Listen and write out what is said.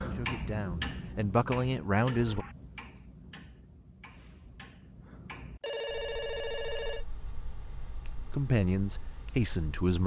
took it down and buckling it round his waist. Companions hastened to his